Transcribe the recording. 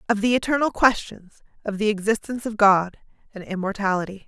of the eternal questions of the existence of God and immortality.